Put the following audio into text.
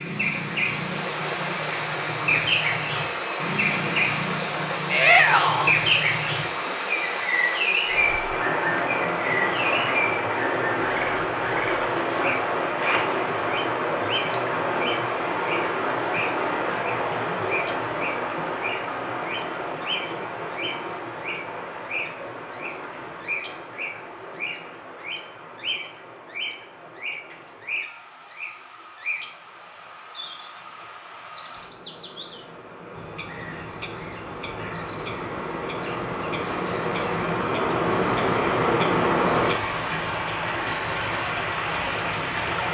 (no speech)